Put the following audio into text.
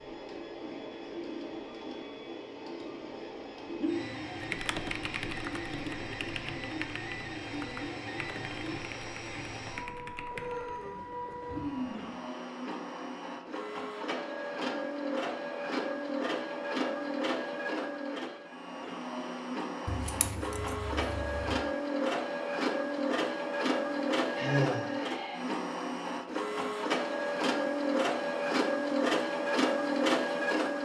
(no speech)